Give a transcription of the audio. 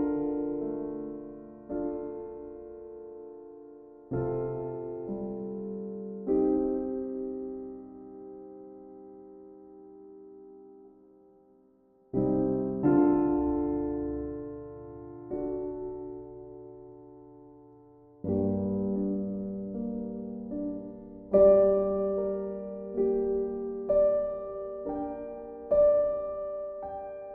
(no speech)